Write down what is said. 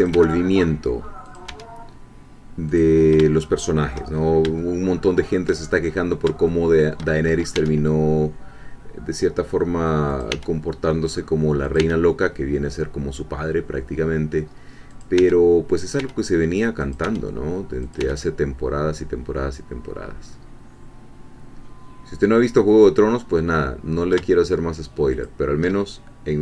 envolvimiento de los personajes, ¿no? Un montón de gente se está quejando por cómo Daenerys terminó de cierta forma comportándose como la reina loca, que viene a ser como su padre prácticamente, pero pues es algo que se venía cantando, ¿no? Desde hace temporadas y temporadas y temporadas. Si usted no ha visto Juego de Tronos, pues nada, no le quiero hacer más spoiler, pero al menos